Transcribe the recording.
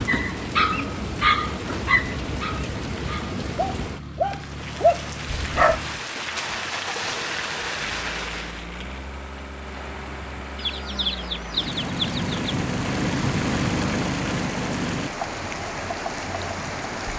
(no speech)